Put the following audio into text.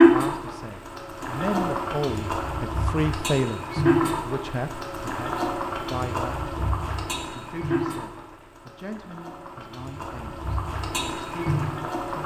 Men of old had 3 failings, which have perhaps died out. Confucius said, "A gentleman has 9 failings."